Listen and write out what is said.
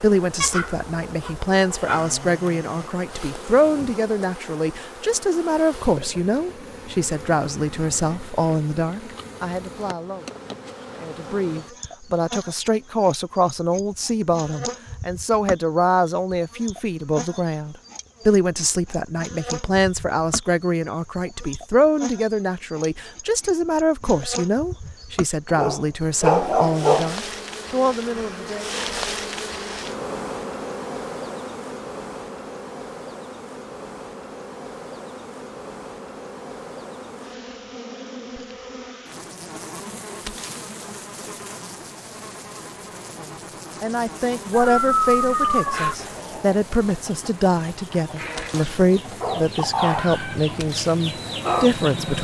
Billy went to sleep that night, making plans for Alice, Gregory, and Arkwright to be thrown together naturally, just as a matter of course, you know, she said drowsily to herself, all in the dark. I had to fly low. I had to breathe, but I took a straight course across an old sea bottom, and so had to rise only a few feet above the ground. Billy went to sleep that night, making plans for Alice, Gregory, and Arkwright to be thrown together naturally, just as a matter of course, you know, she said drowsily to herself, all in the dark. Toward the middle of the day. And I think whatever fate overtakes us, that it permits us to die together. I'm afraid that this can't help making some difference between